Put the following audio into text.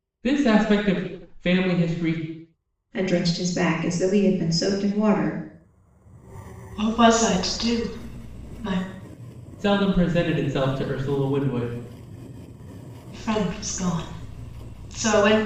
This aspect of family history had drenched his back as though he had been soaked in water. What was I to do? Seldom presented itself to Ursula Winwood. My friend was gone, so I went